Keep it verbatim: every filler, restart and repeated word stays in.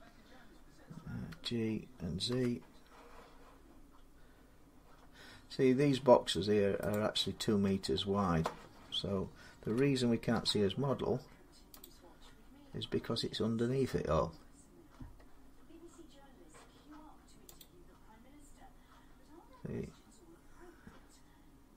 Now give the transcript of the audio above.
uh, G and Z. See, these boxes here are actually two meters wide, so the reason we can't see his model is because it's underneath it all. See?